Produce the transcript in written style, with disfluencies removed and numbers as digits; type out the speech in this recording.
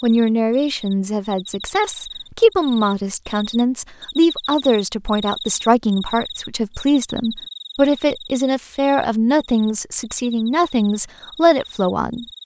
When your narrations have had success, keep a modest countenance, leave others to point out the striking parts which have pleased them. But if it is an affair of nothings succeeding nothings, let it flow on.